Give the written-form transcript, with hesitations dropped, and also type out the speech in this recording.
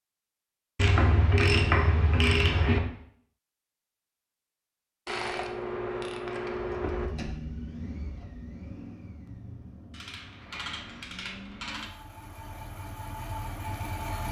(no speech)